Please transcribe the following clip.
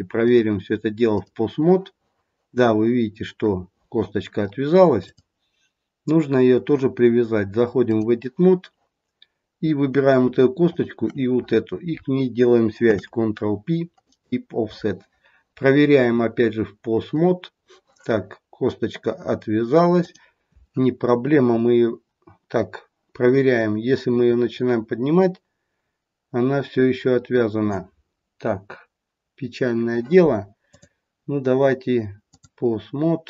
Проверим все это дело в POSMOD. Да, вы видите, что косточка отвязалась. Нужно ее тоже привязать. Заходим в Edit Mode и выбираем вот эту косточку и вот эту. И к ней делаем связь. Ctrl-P и Offset. Проверяем опять же в POSMOD. Так, косточка отвязалась. Не проблема, мы ее так проверяем. Если мы ее начинаем поднимать, она все еще отвязана. Так, печальное дело. Ну давайте POSMOD.